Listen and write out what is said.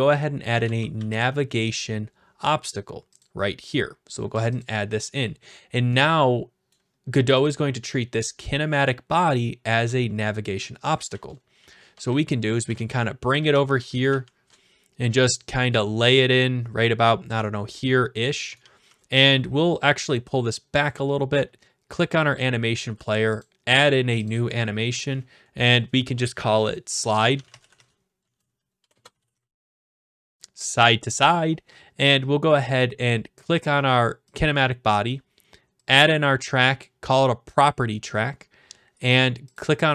Go ahead and add in a navigation obstacle right here. So we'll go ahead and add this in. And now Godot is going to treat this kinematic body as a navigation obstacle. So what we can do is we can kind of bring it over here and just kind of lay it in right about, I don't know, here-ish. And we'll actually pull this back a little bit, click on our animation player, add in a new animation, and we can just call it slide. Side to side, and we'll go ahead and click on our kinematic body, add in our track, call it a property track, and click on